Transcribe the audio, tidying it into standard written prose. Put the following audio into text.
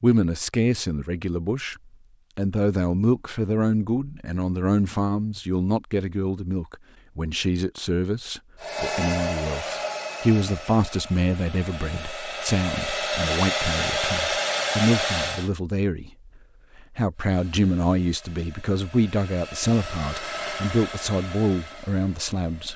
Women are scarce in the regular bush, and though they'll milk for their own good and on their own farms, you'll not get a girl to milk when she's at service for anybody else. He was the fastest mare they'd ever bred, sound, and a weight carrier too, the milking of the little dairy. How proud Jim and I used to be because we dug out the cellar part and built the sod wall around the slabs.